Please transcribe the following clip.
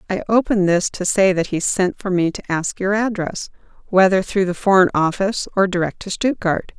I open this to say that he sent for me to ask your address, whether through the Foreign Office or direct to Stuttgart.